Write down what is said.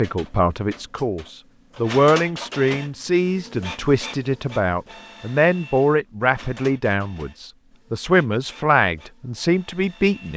difficult part of its course. The whirling stream seized and twisted it about, and then bore it rapidly downwards. The swimmers flagged and seemed to be beaten